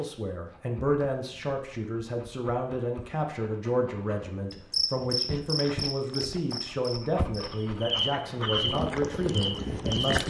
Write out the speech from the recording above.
elsewhere, and Berdan's sharpshooters had surrounded and captured a Georgia regiment, from which information was received showing definitely that Jackson was not retreating and must